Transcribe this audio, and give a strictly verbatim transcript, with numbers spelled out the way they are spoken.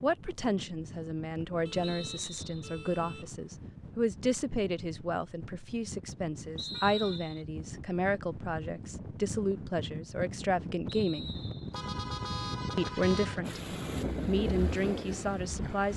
What pretensions has a man to our generous assistance or good offices, who has dissipated his wealth in profuse expenses, idle vanities, chimerical projects, dissolute pleasures, or extravagant gaming? Eat were indifferent. Meat and drink he sought as supplies